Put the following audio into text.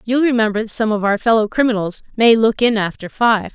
You'll remember some of our fellow criminals may look in after 5.